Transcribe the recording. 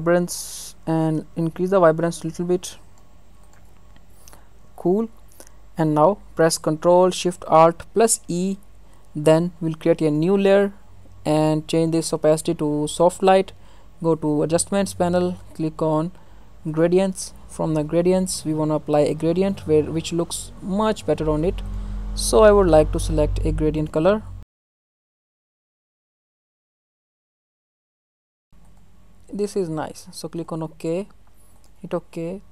vibrance and increase the vibrance a little bit. Cool. And now press Ctrl Shift Alt plus E, then we'll create a new layer and change this opacity to soft light. Go to adjustments panel, click on gradients. From the gradients we want to apply a gradient which looks much better on it, so I would like to select a gradient color. This is nice, so click on OK, hit OK.